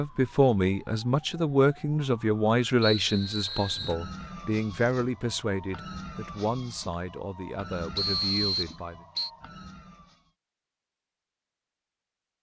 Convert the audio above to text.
before me as much of the workings of your wise relations as possible, being verily persuaded that one side or the other would have yielded by the